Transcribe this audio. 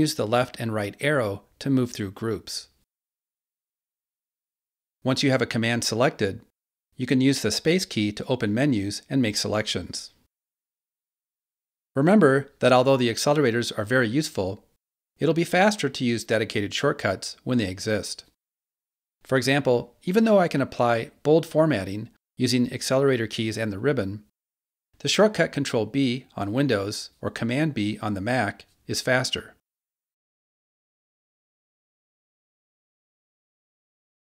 Use the left and right arrow to move through groups. Once you have a command selected, you can use the space key to open menus and make selections. Remember that although the accelerators are very useful, it'll be faster to use dedicated shortcuts when they exist. For example, even though I can apply bold formatting using accelerator keys and the ribbon, the shortcut Control-B on Windows or Command-B on the Mac is faster.